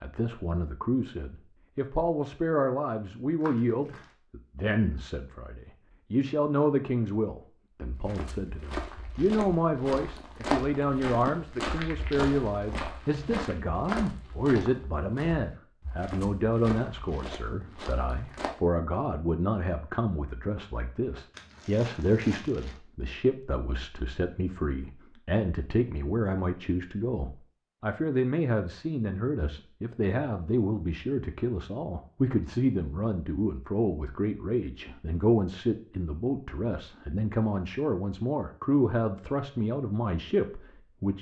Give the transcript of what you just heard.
At this, one of the crew said, "If Paul will spare our lives, we will yield." "Then," said Friday, "you shall know the king's will." Then Paul said to them, "You know my voice. If you lay down your arms, the king will spare your lives. Is this a god, or is it but a man?" "Have no doubt on that score, sir," said I, "for a god would not have come with a dress like this." Yes, there she stood, the ship that was to set me free, and to take me where I might choose to go. "I fear they may have seen and heard us. If they have, they will be sure to kill us all." We could see them run to and fro with great rage, then go and sit in the boat to rest, and then come on shore once more. Crew had thrust me out of my ship, which